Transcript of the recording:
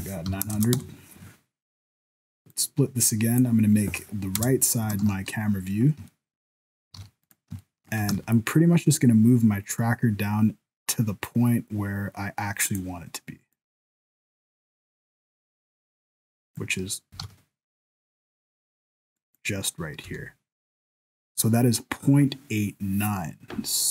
got 900. Split this again. I'm going to make the right side my camera view. And I'm pretty much just going to move my tracker down to the point where I actually want it to be, which is just right here. So that is 0.89.